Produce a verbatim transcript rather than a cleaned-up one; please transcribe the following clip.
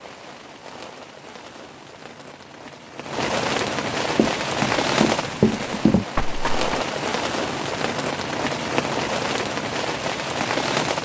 (no speech)